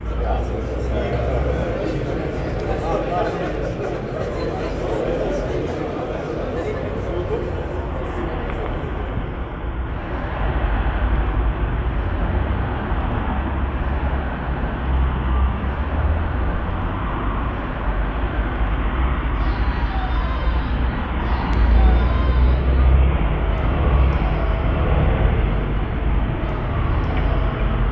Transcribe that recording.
(no speech)